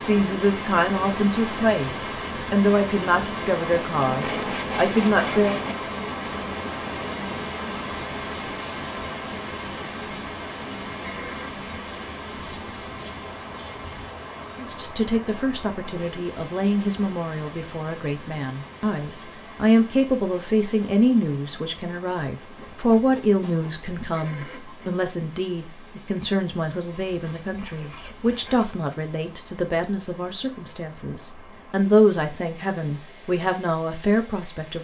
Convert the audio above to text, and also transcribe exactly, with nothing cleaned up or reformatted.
Scenes of this kind often took place, and though I could not discover their cause, I could not fail. To take the first opportunity of laying his memorial before a great man. I am capable of facing any news which can arrive, for what ill news can come, unless indeed it concerns my little babe in the country, which doth not relate to the badness of our circumstances, and those, I thank heaven, we have now a fair prospect of